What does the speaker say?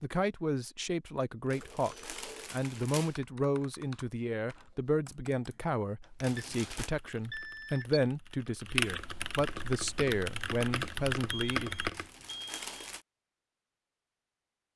The kite was shaped like a great hawk, and the moment it rose into the air, the birds began to cower and seek protection, and then to disappear. But the stare, when presently